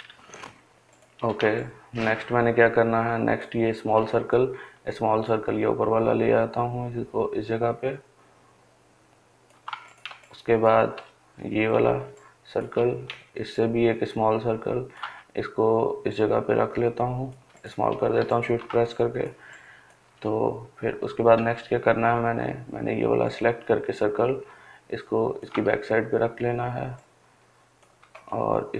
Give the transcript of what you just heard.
Okay, next मैंने क्या करना है, नेक्स्ट ये स्मॉल सर्कल ये ऊपर वाला ले आता हूँ इसको इस जगह पे। उसके बाद ये वाला सर्कल, इससे भी एक स्मॉल सर्कल, इसको इस जगह पे रख लेता हूँ, स्मॉल कर देता हूँ शिफ्ट प्रेस करके। तो फिर उसके बाद नेक्स्ट क्या करना है, मैंने ये वाला सिलेक्ट करके सर्कल इसको इसकी बैक साइड पे रख लेना है और